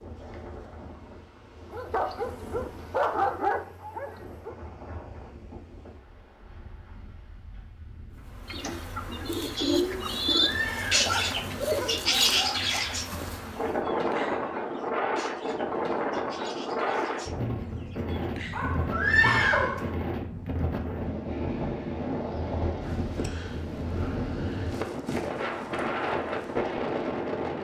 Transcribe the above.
(no speech)